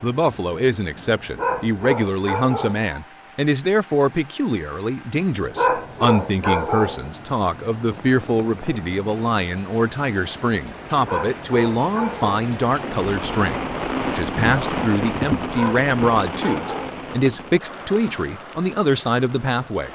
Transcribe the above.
The buffalo is an exception. He regularly hunts a man and is therefore peculiarly dangerous. Unthinking persons talk of the fearful rapidity of a lion or tiger spring, top of it to a long, fine, dark-colored string, which is passed through the empty ramrod tubes and is fixed to a tree on the other side of the pathway.